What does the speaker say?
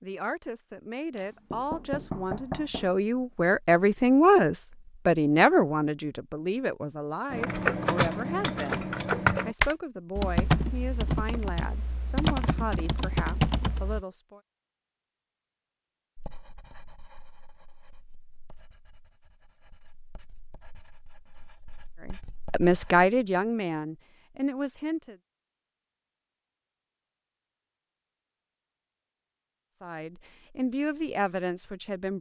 The artist that made it all just wanted to show you where everything was, but he never wanted you to believe it was alive or ever had been. I spoke of the boy. He is a fine lad, somewhat haughty perhaps, a little spoiled. A misguided young man, and it was hinted in view of the evidence which had been